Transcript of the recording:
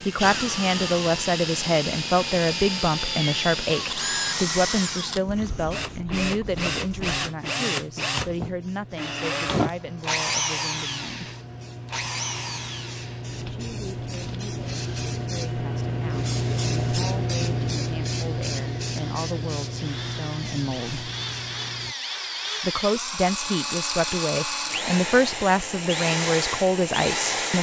He clapped his hand to the left side of his head and felt there a big bump and a sharp ache. His weapons were still in his belt, and he knew that his injuries were not serious, but he heard nothing save the drive and roar of the wounded man. All the world seemed stone and mold. The close, dense heat was swept away, and the first blasts of the rain were as cold as ice. In the